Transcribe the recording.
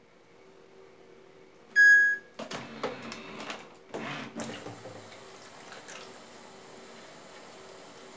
(no speech)